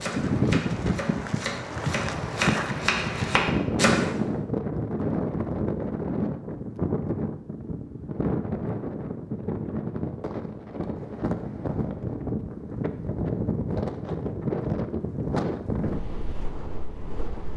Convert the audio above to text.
(no speech)